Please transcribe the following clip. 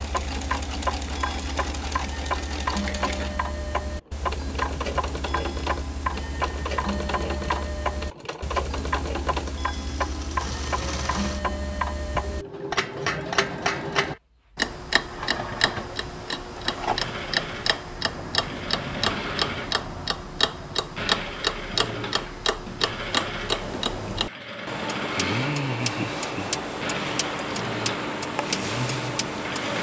(no speech)